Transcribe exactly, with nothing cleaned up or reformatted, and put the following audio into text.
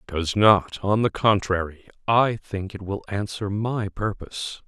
'Does not. On the contrary, I think it will answer my purpose.